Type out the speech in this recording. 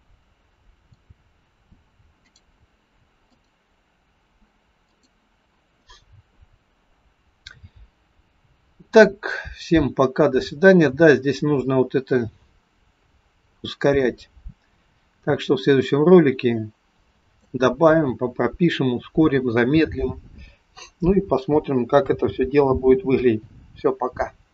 Так, всем пока, до свидания. Да, здесь нужно вот это ускорять. Так что в следующем ролике добавим, пропишем, ускорим, замедлим. Ну и посмотрим, как это все дело будет выглядеть. Все, пока.